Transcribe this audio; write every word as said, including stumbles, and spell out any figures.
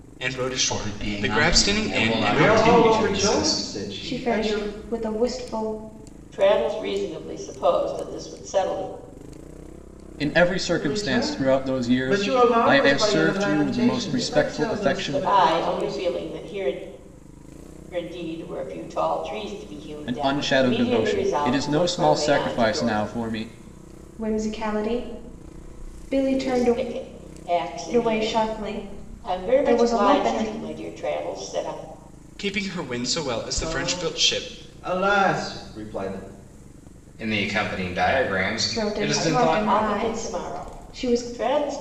and wrote a short, The Grabstening Inn and Continuation. She fed you with a wistful... Traddles reasonably supposed that this would settle it. In every circumstance throughout those years, I have served you with the most respectful affection. I, only feeling that here indeed were a few tall trees to be hewn down. An unshadowed devotion. It is no small sacrifice now for me. Whimsicality. Billy turned away sharply. I'm very much obliged to you, my dear Traddles, said I. Keeping her wind so well as the French-built ship. Alas, replied the... In the accompanying diagrams, it has been thought... I'll get tomorrow. She was... Traddles